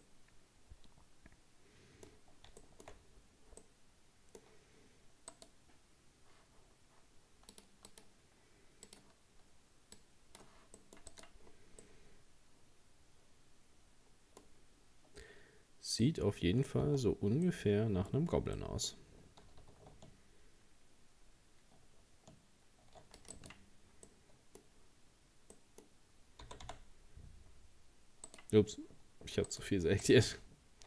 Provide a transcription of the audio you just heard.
Sieht auf jeden Fall so ungefähr nach einem Goblin aus. Ups, ich habe zu viel selektiert.